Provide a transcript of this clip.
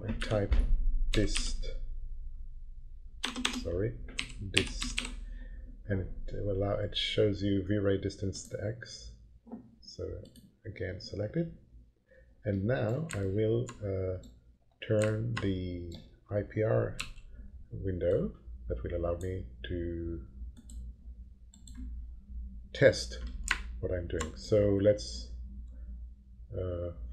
I type dist, dist, and it shows you VRay distance to X. So again, select it, and now I will turn the IPR window that will allow me to test what I'm doing. So let's